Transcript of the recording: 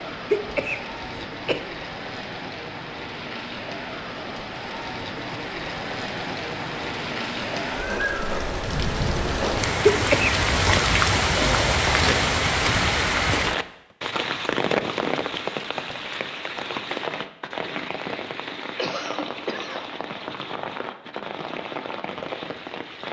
(no speech)